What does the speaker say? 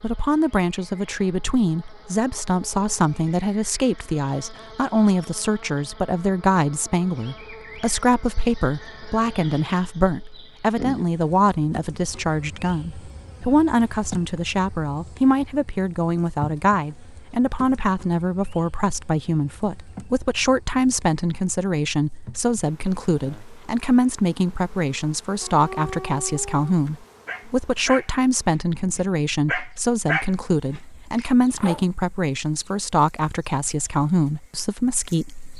But upon the branches of a tree between, Zeb Stump saw something that had escaped the eyes, not only of the searchers, but of their guide, Spangler. A scrap of paper, blackened and half-burnt, evidently the wadding of a discharged gun. To one unaccustomed to the chaparral, he might have appeared going without a guide, and upon a path never before pressed by human foot. With but short time spent in consideration, so Zeb concluded, and commenced making preparations for a stalk after Cassius Calhoun. With but short time spent in consideration, so Zeb concluded, and commenced making preparations for a stalk after Cassius Calhoun. Use of mesquite,